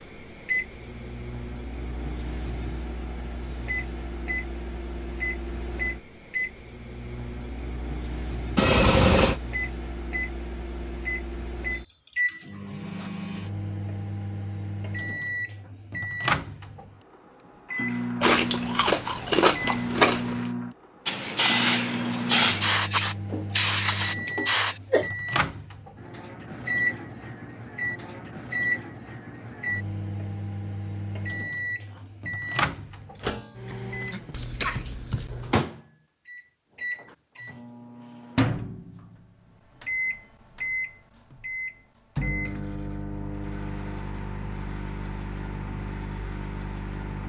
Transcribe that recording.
(no speech)